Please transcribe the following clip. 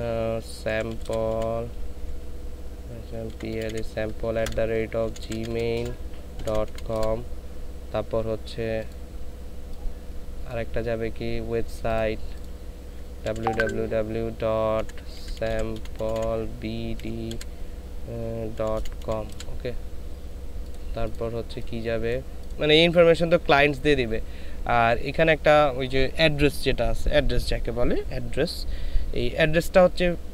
sample sample@gmail.com তারপর হচ্ছে আরেকটা যাবে কি ওয়েবসাইট www.samplebd.com ওকে তারপর হচ্ছে কি যাবে মানে এই ইনফরমেশন তো ক্লায়েন্টস দিয়ে দিবে আর এখানে একটা ওই যে অ্যাড্রেস যেটা আছে অ্যাড্রেস যাকে বলে অ্যাড্রেস এই অ্যাড্রেসটা হচ্ছে